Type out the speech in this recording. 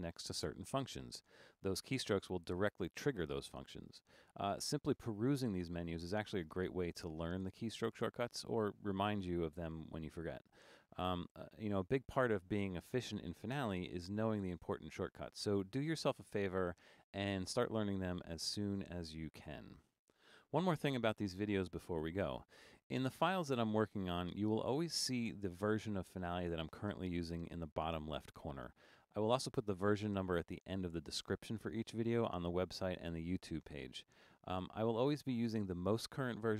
next to certain functions. Those keystrokes will directly trigger those functions. Simply perusing these menus is actually a great way to learn the keystroke shortcuts or remind you of them when you forget. You know, a big part of being efficient in Finale is knowing the important shortcuts. So do yourself a favor and start learning them as soon as you can. One more thing about these videos before we go. In the files that I'm working on, you will always see the version of Finale that I'm currently using in the bottom left corner. I will also put the version number at the end of the description for each video on the website and the YouTube page. I will always be using the most current version